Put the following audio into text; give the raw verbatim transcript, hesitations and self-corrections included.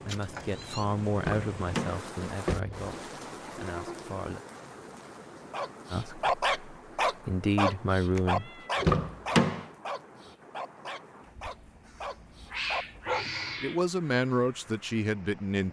I must get far more out of myself than ever I got, and ask far less. Ask. Indeed, my ruin. It was a man roach that she had bitten in